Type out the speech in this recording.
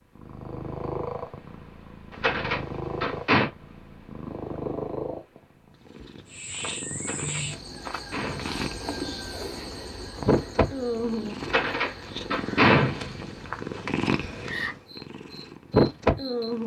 (no speech)